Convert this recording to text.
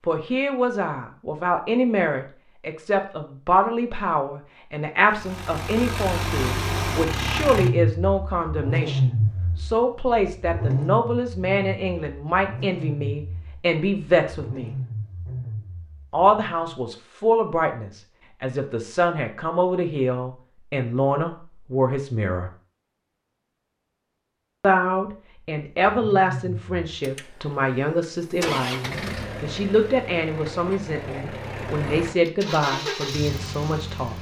For here was I, without any merit, except of bodily power and the absence of any falsehood, which surely is no condemnation, so placed that the noblest man in England might envy me and be vexed with me. All the house was full of brightness, as if the sun had come over the hill, and Lorna wore his mirror. Loud and everlasting friendship to my younger sister Eliza, and she looked at Annie with some resentment when they said goodbye for being so much talk.